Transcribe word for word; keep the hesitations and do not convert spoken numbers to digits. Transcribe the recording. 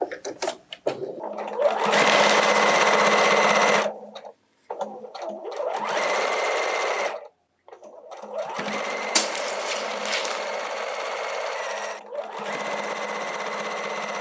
(no speech)